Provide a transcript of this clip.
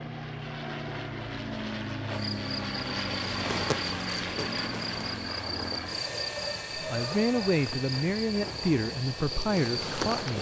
I ran away to the Marionette Theatre and the proprietor caught me